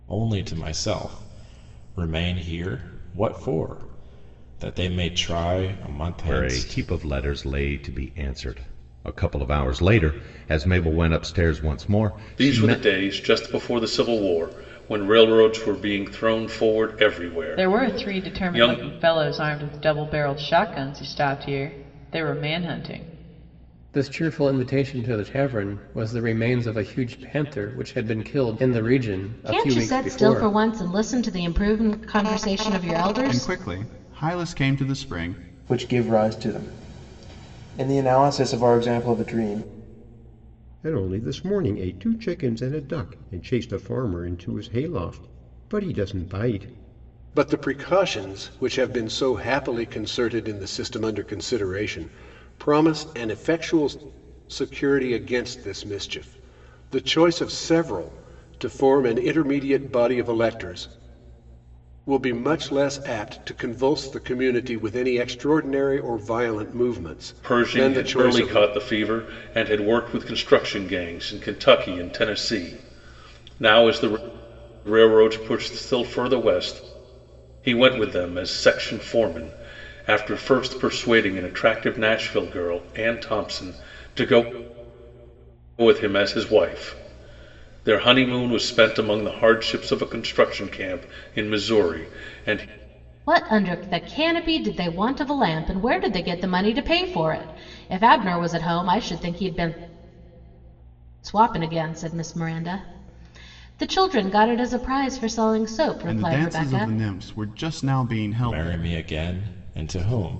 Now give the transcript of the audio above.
only to myself. Remain here? What for? That they may try a month hence. Where a heap of letters lay to be answered. A couple of hours later, as Mabel went upstairs once more, these were the days just before the Civil War, when railroads were being thrown forward everywhere. There were 3 determined-looking fellows armed with double-barreled shotguns who stopped here. They were manhunting. This cheerful invitation to the tavern was the remains of a huge panther which had been killed in the region a few weeks before. Can't you sit still for once and listen to the improving conversation of your elders? And quickly, Hylas came to the spring, which gave rise to them. In the analysis of our example of a dream, and only this morning ate 2 chickens and a duck and chased a farmer into his hayloft. But he doesn't bite. But the precautions which have been so happily concerted in the system under consideration promise an effectual security against this mischief. The choice of several to form an intermediate body of electors will be much less apt to convulse the community with any extraordinary or violent movements. Pershing had early caught the fever and had worked with construction gangs in Kentucky and Tennessee. Now, as the railroads pushed still further west, he went with them as section foreman, after first persuading an attractive Nashville girl, Ann Thompson, to go with him as his wife. Their honeymoon was spent among the hardships of a construction camp in Missouri, and what under the canopy did they want of a lamp, and where did they get the money to pay for it? If Abner was at home, I should think he'd been swapping again, said Miss Miranda. The children got it as a prize for selling soap, replied Rebecca. And the dances of the nymphs were just now being held. Marry me again, and to whom?